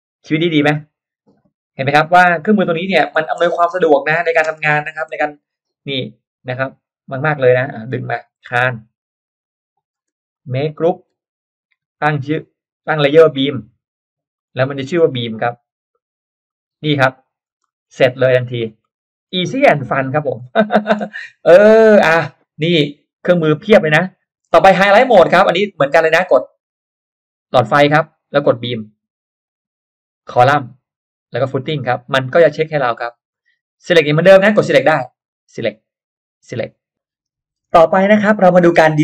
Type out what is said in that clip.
ชีวิตดีไหมเห็นไหมครับว่าเครื่องมือตัวนี้เนี่ยมันอำนวยความสะดวกนะในการทำงานนะครับในการนี่นะครับมากๆเลยนะดึงมาคาน make group ตั้งชื่อตั้ง layer beam แล้วมันจะชื่อว่า beam ครับนี่ครับเสร็จเลยทันที easy and fun ครับผม นี่เครื่องมือเพียบเลยนะต่อไป highlight mode ครับอันนี้เหมือนกันเลยนะกดหลอดไฟครับแล้วกด beam คอลัมน์แล้วก็ footing ครับมันก็จะเช็คให้เราครับ select เหมือนเดิมนะกด select ได้ select ต่อไปนะครับเรามาดูการ